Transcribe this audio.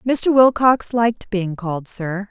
Mr. Wilcox liked being called sir.